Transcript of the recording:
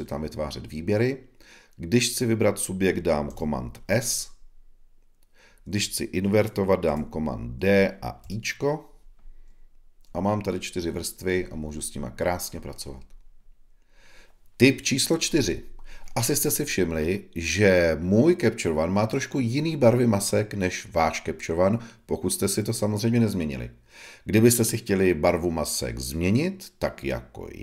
tam vytvářet výběry. Když chci vybrat subjekt, dám Command S. Když chci invertovat, dám Command D a Ičko. A mám tady 4 vrstvy a můžu s nima krásně pracovat. Tip číslo 4. Asi jste si všimli, že můj Capture One má trošku jiný barvy masek než váš Capture One, pokud jste si to samozřejmě nezměnili. Kdybyste si chtěli barvu masek změnit, tak jako